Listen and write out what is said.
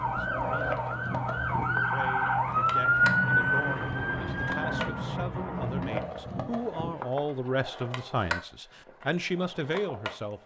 Smile, pray, reject, and ignore is the task of several other maids, who are all the rest of the sciences, and she must avail herself